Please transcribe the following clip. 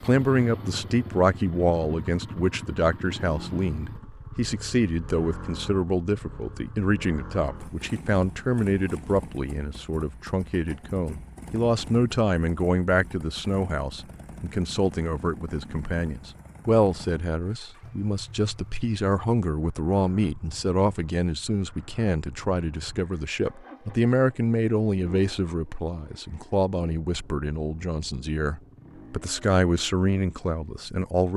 Clambering up the steep rocky wall against which the doctor's house leaned, he succeeded, though with considerable difficulty, in reaching the top, which he found terminated abruptly in a sort of truncated cone. He lost no time in going back to the snow house and consulting over it with his companions. "Well," said Hatteras, "we must just appease our hunger with the raw meat and set off again as soon as we can to try to discover the ship." But the American made only evasive replies, and Clawbonny whispered in old Johnson's ear. But the sky was serene and cloudless, and already